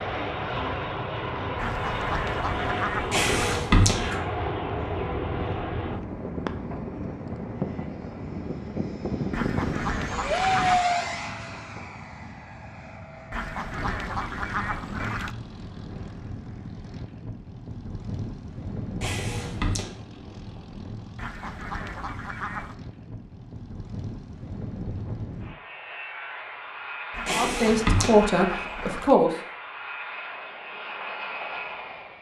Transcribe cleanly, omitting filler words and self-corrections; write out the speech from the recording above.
Quarter, of course.